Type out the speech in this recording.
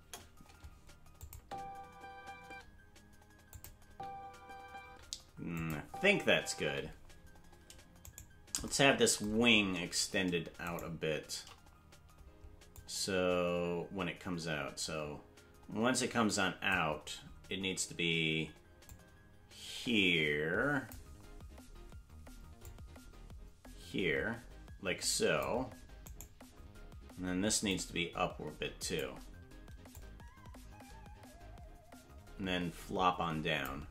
I think that's good. Let's have this wing extended out a bit. So, when it comes out. So, once it comes on out, it needs to be here. Here. Like so. And then this needs to be up a bit too. And then flop on down.